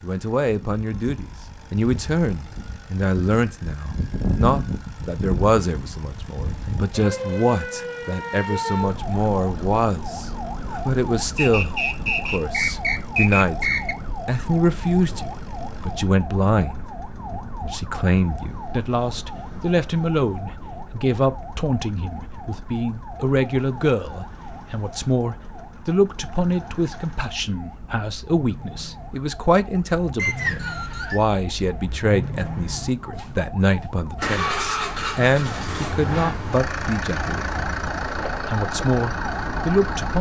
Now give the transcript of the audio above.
You went away upon your duties, and you returned, and I learnt now, not that there was ever so much more, but just what that ever so much more was. But it was still, of course, denied to me. Ethne refused you, but you went blind, and she claimed you. At last they left him alone, and gave up taunting him with being a regular girl, and what's more, they looked upon it with compassion as a weakness. It was quite intelligible to him why she had betrayed Ethne's secret that night upon the terrace, and he could not but be gentle with her. And what's more, they looked upon